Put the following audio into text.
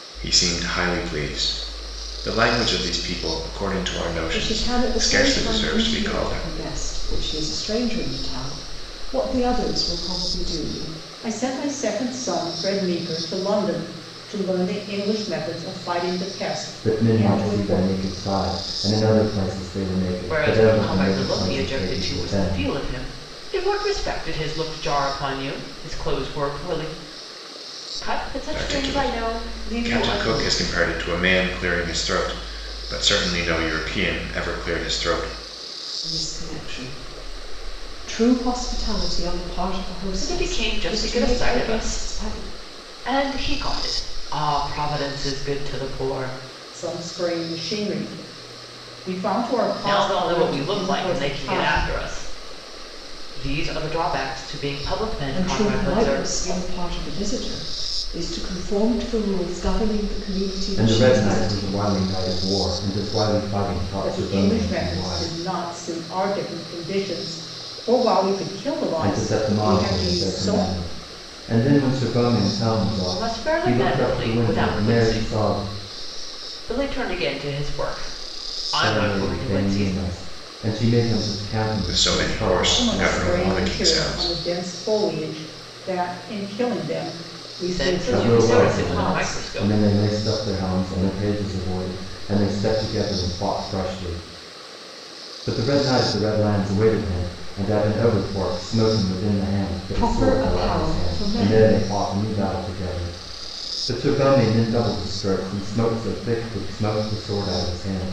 He seemed highly pleased. The language of these people, according to our notions, scarcely deserves to be called out. Which she is a stranger in the town, what the others will probably do. I sent my second son, Fred Meeker, to London to learn the English methods of fighting the pest. But many had to leave their naked side, and in other places they were naked. Whereas Muhammad the look he objected to was the feel of him. In what respect did his looks jar upon you? His clothes were poorly cut, but such things I know. Captain Cook has compared it to a man clearing his throat, but certainly no European ever cleared his throat. This connection. True hospitality on the part of the host. It became just to get a sight of us. And he got it. Ah, Providence is good to the poor. Some strange machinery. We found to our cost. Now they'll know what we look like and they can get after us. These are the drawbacks to being public men, Conrad Windsor. On the part of the visitor is to conform to the rules governing the community. And the Red Knight was a wily knight of war, and his wily fighting thoughts were English methods did not suit our different conditions. Or while we could kill the lions, we had to use soap. And then when Sir Beaumain's helm was off, he looked up the window and there he saw. Billy turned again to his work. I'm not going to Lindsay's. And she made him his captain. With so many horse, never all the king's house. On the dense foliage that, in killing them, we sent to the microscope. And then they laced up their helms and their pages avoided, and they stepped together and fought freshly. But the Red Knight of the Red Lands awaited him, and at an outer port smote him within the hand, but his sword fell out of his hand, and there they fought a new battle together. But Sir Beaumain then doubled his strokes, and smote so thick that he smote the sword out of his hand,